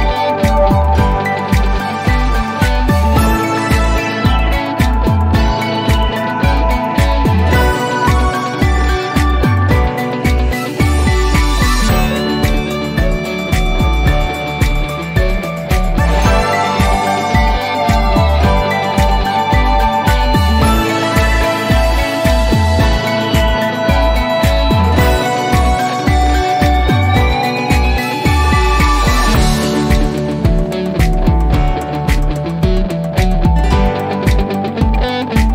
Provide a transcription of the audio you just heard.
(no speech)